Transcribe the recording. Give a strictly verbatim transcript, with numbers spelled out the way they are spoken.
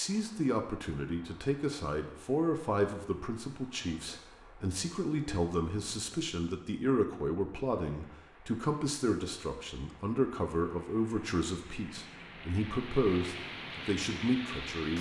seized the opportunity to take aside four or five of the principal chiefs and secretly tell them his suspicion that the Iroquois were plotting to compass their destruction under cover of overtures of peace, and he proposed that they should meet treachery